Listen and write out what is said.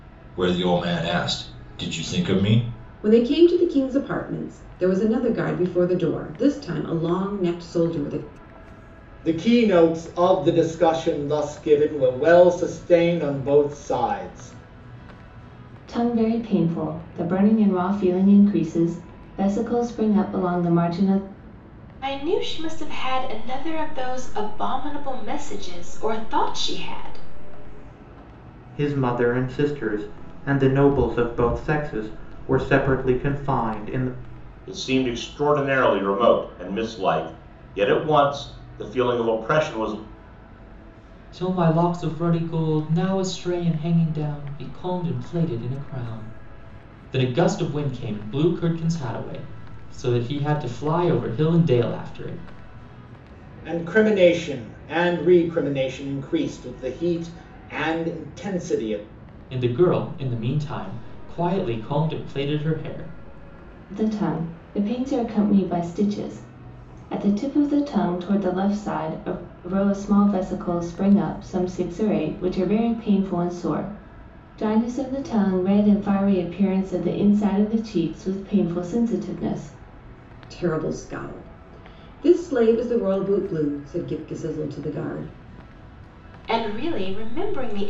where the old man asked, "Did you think of me?" When they came to the king's apartments, there was another guard before the door, this time a long-necked soldier with a... The keynotes of the discussion thus given were well sustained on both sides. Tongue very painful, the burning and raw feeling increases, vesicles spring up along the margin of... I knew she must have had another of those abominable messages, or thought she had. His mother and sisters, and the nobles of both sexes, were separately confined in the... It seemed extraordinarily remote and mislike, yet at once the feeling of oppression was... Till my locks of ruddy gold, now astray and hanging down, be combed and plaited in a crown. Then a gust of wind came and blew Curdken's hat away, so that he had to fly over hill and dale after it. And crimination and recrimination increased with the heat and intensity of... And the girl, in the meantime, quietly combed and plaited her hair. The tongue. The pains are accompanied by stitches. At the tip of the tongue, toward the left side, a row of small vesicles spring up, some 6 or 8, which are very painful and sore. Dryness of the tongue, red and fiery appearance of the inside of the cheeks with painful sensitiveness. Terrible scowl. This slave is the royal boot blue, said Ghip Ghisizzle to the guard. And really, remembering the